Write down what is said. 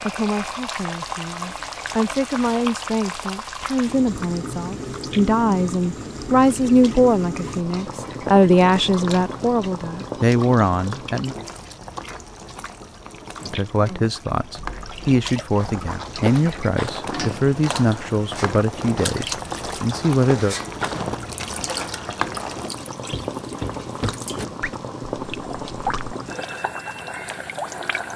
I call myself a refuge. I'm sick of my own strength that turns in upon itself, and dies, and rises newborn like a phoenix, out of the ashes of that horrible death. Day wore on, and to collect his thoughts, he issued forth again. Name your price, defer these nuptials for but a few days, and see whether the